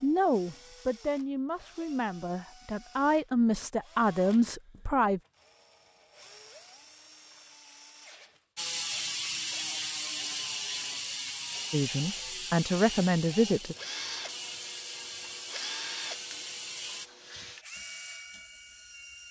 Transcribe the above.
No, but then you must remember that I am Mr. Adams' private. And to recommend a visit to